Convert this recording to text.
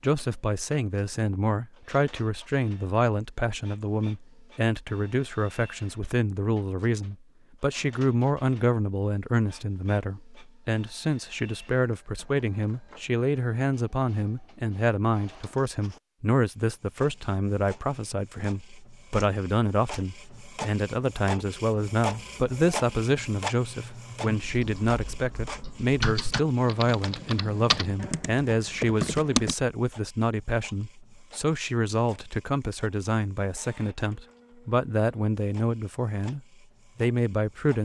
Joseph, by saying this and more, tried to restrain the violent passion of the woman, and to reduce her affections within the rules of reason. But she grew more ungovernable and earnest in the matter. And since she despaired of persuading him, she laid her hands upon him, and had a mind to force him. Nor is this the first time that I prophesied for him, but I have done it often, and at other times as well as now. But this opposition of Joseph, when she did not expect it, made her still more violent in her love to him, and as she was sorely beset with this naughty passion, so she resolved to compass her design by a second attempt, but that when they know it beforehand, they may by prudence